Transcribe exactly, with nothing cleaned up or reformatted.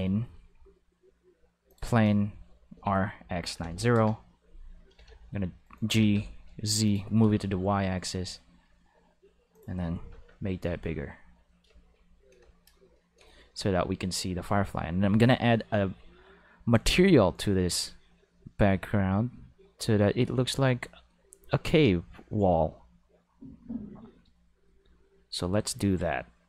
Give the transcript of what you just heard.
plane R x ninety. I'm gonna G Z move it to the Y axis and then make that bigger so that we can see the firefly. And I'm gonna add a material to this background so that it looks like a cave wall. So let's do that.